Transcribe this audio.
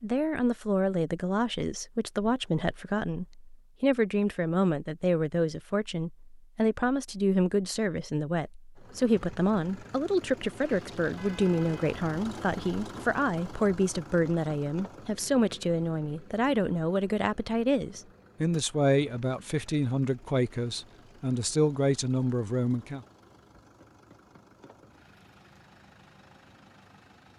There on the floor lay the galoshes, which the watchman had forgotten. He never dreamed for a moment that they were those of Fortune, and they promised to do him good service in the wet. So he put them on. A little trip to Fredericksburg would do me no great harm, thought he, for I, poor beast of burden that I am, have so much to annoy me that I don't know what a good appetite is. In this way, about 1,500 Quakers and a still greater number of Roman Catholics